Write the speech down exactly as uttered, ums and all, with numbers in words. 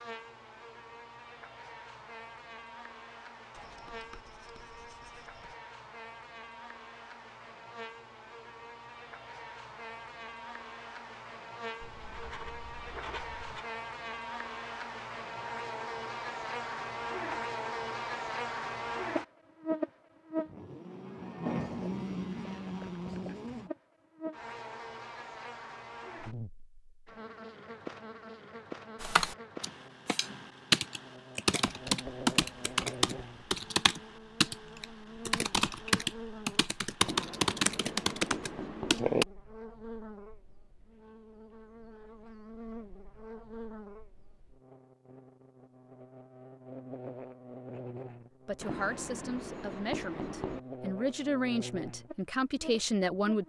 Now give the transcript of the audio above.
but to hard systems of measurement and rigid arrangement and computation that one would